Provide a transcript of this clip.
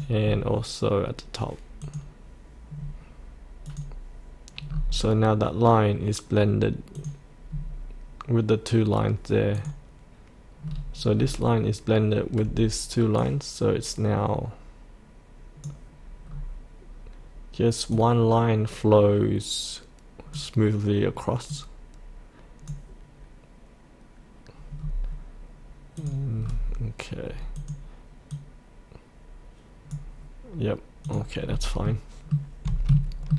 and also at the top. So now that line is blended with the two lines there. So this line is blended with these two lines, so it's now just one line flows smoothly across. Okay. Yep, okay, that's fine.